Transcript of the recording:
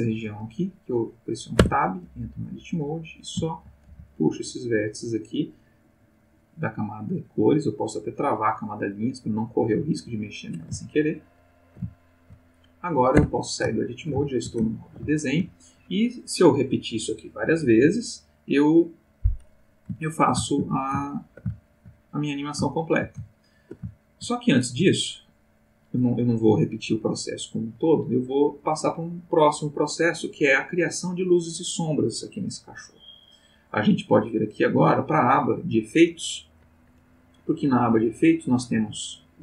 região aqui, que eu pressiono Tab, entro no Edit Mode e só puxo esses vértices aqui da camada cores. Eu posso até travar a camada linhas para não correr o risco de mexer nela sem querer. Agora eu posso sair do Edit Mode, já estou no modo de desenho. E se eu repetir isso aqui várias vezes, eu faço a minha animação completa. Só que antes disso, eu não vou repetir o processo como um todo, eu vou passar para um próximo processo, que é a criação de luzes e sombras aqui nesse cachorro. A gente pode vir aqui agora para a aba de efeitos, porque na aba de efeitos nós temos